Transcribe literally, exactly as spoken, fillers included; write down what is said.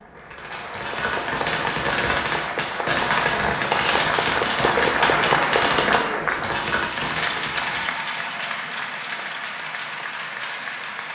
(no speech)